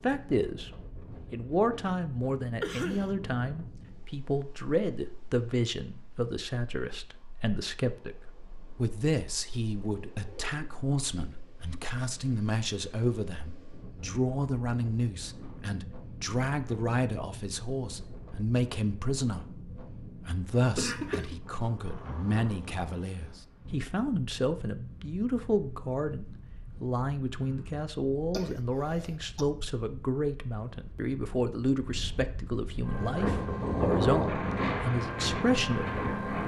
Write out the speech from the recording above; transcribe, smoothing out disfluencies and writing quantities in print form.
Fact is, in wartime more than at any other time, people dread the vision of the satirist and the skeptic. With this, he would attack horsemen and, casting the meshes over them, draw the running noose and drag the rider off his horse and make him prisoner. And thus had he conquered many cavaliers. He found himself in a beautiful garden lying between the castle walls and the rising slopes of a great mountain, before the ludicrous spectacle of human life or his own, and his expression of it